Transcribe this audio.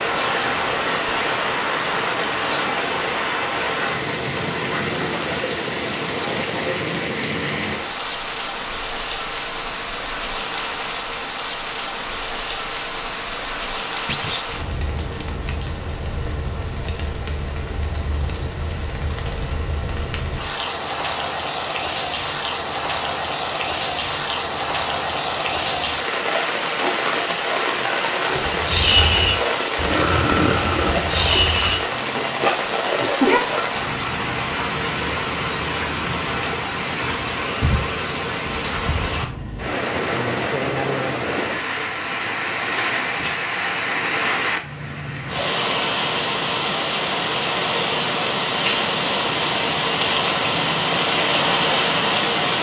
(no speech)